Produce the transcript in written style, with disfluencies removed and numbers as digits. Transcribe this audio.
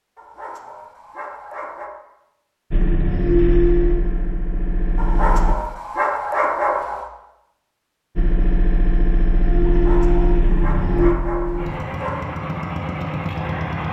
(no speech)